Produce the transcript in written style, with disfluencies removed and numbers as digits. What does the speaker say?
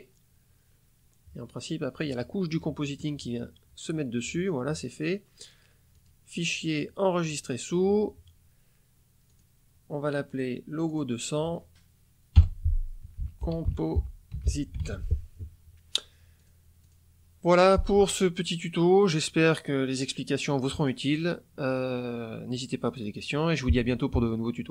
Et en principe, après, il y a la couche du compositing qui vient se mettre dessus. Voilà, c'est fait. Fichier enregistré sous. On va l'appeler logo 200 composite. Voilà pour ce petit tuto. J'espère que les explications vous seront utiles. N'hésitez pas à poser des questions et je vous dis à bientôt pour de nouveaux tutos.